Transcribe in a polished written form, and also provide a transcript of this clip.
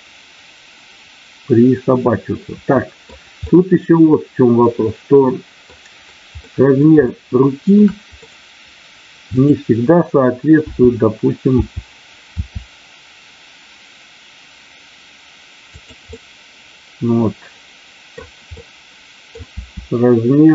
присобачился. Так, тут еще вот в чем вопрос, что размер руки не всегда соответствует, допустим, вот размер